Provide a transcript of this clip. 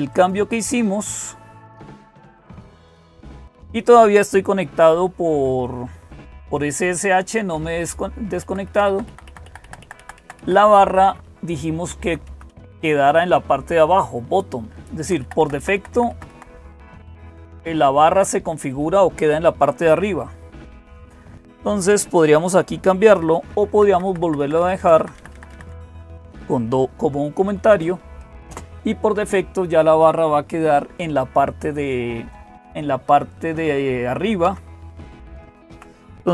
el cambio que hicimos. Y todavía estoy conectado por SSH, no me he desconectado. La barra dijimos que quedara en la parte de abajo, bottom. Es decir, por defecto la barra se configura o queda en la parte de arriba. Entonces podríamos aquí cambiarlo o podríamos volverlo a dejar como un comentario. Y por defecto ya la barra va a quedar en la parte de arriba.